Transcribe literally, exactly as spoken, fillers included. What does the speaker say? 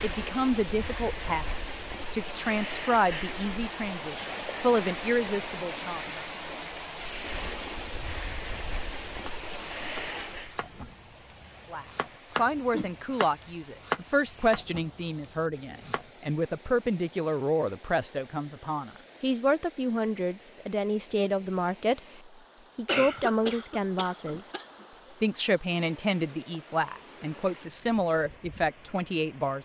it becomes a difficult task to transcribe the easy transition, full of an irresistible charm. Flash. Klindworth and Kullak use it. The first questioning theme is heard again, and with a perpendicular roar the presto comes upon her. He's worth a few hundreds at any state of the market. He groped among his canvases. Thinks Chopin intended the E-flat, and quotes a similar effect twenty-eight bars